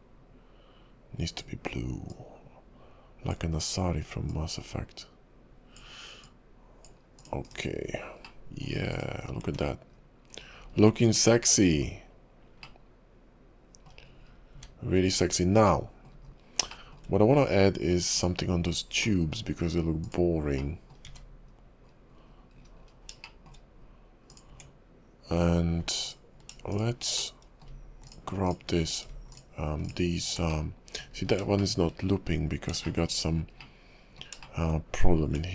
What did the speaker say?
It needs to be blue. Like an Asari from Mass Effect. Okay. Yeah, look at that. Looking sexy. Really sexy. Now, what I want to add is something on those tubes because they look boring. And let's grab this. See, that one is not looping because we got some problem in here.